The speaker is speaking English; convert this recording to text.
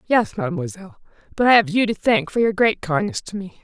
Yes, mademoiselle, but I have you to thank for your great kindness to me.